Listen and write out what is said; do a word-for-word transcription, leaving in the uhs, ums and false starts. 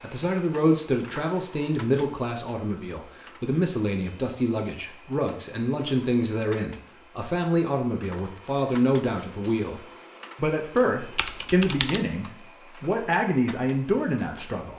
At the side of the road stood a travel-stained middle-class automobile, with a miscellany of dusty luggage, rugs, and luncheon things therein. A family automobile, with father no doubt at the wheel. But at first, in the beginning, what agonies I endured in that struggle!